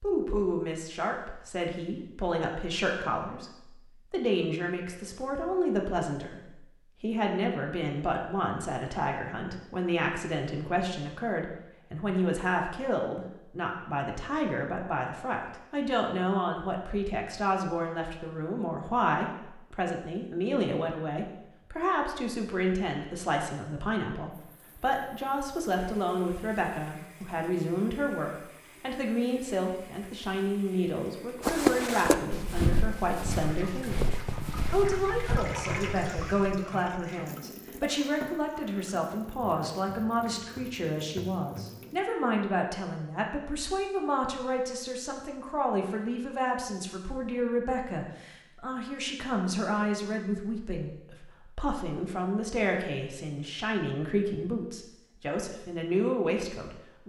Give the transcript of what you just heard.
"Pooh-pooh, Miss Sharp," said he, pulling up his shirt-collars. "The danger makes the sport only the pleasanter." He had never been but once at a tiger hunt, when the accident in question occurred, and when he was half killed, not by the tiger, but by the fright. I don't know on what pretext Osborne left the room, or why. Presently Amelia went away, perhaps to superintend the slicing of the pineapple, but Joss was left alone with Rebecca, who had resumed her work, and the green silk and the shining needles were quivering rapidly under her white slender fingers. "Oh, delightful," said Rebecca, going to clap her hands. But she recollected herself and paused, like a modest creature as she was. "Never mind about telling that, but persuade Mamma to write to Sir Something Crawley for leave of absence for poor dear Rebecca. Here she comes, her eyes red with weeping," puffing from the staircase in shining, creaking boots. Joseph, in a new waistcoat,